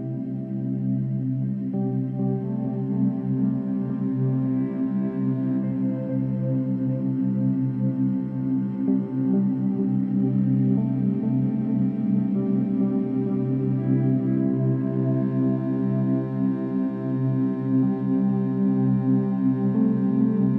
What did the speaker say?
(no speech)